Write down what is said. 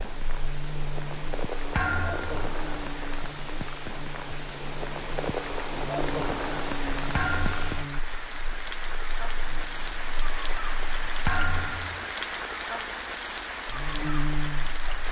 (no speech)